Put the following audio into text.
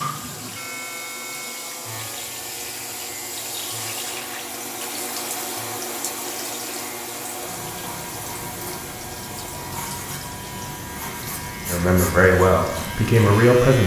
I remember very well. Became a real prison